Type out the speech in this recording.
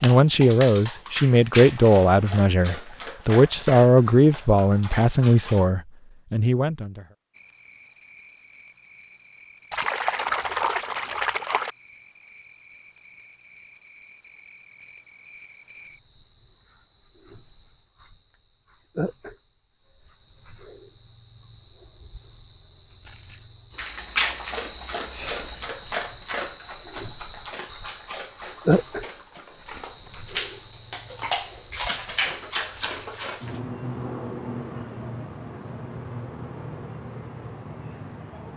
And when she arose, she made great dole out of measure. The which sorrow grieved Balin passingly sore, and he went unto her.